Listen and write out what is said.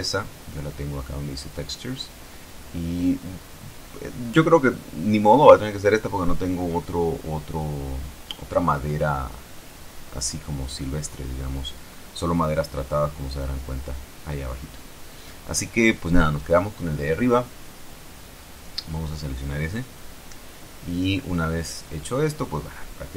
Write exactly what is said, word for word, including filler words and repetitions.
Esa yo la tengo acá donde dice Textures. Y yo creo que ni modo va a tener que ser esta porque no tengo otro, otro, otra madera así como silvestre, digamos. Solo maderas tratadas, como se darán cuenta ahí abajito. Así que pues nada, nos quedamos con el de arriba. Vamos a seleccionar ese. Y una vez hecho esto, pues bueno,